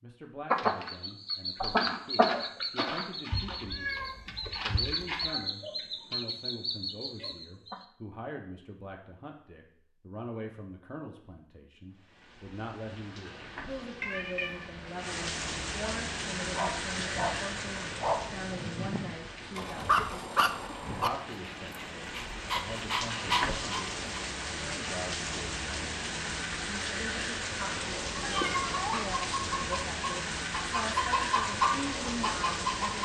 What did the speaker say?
Mr. Black had a gun and a pistol too. He attempted to shoot the Negro, but William Turner, Colonel Singleton's overseer, who hired Mr. Black to hunt Dick, the runaway from the Colonel's plantation, would not let him do it. Those appeared that it had been leveled into the war, and the witness turned out horses down in one night, 2,000 people. The doctor was sent for it, but had the country and died the day. Mr. Lucas's confidence was after saw a spectacle of tears in the eyes of every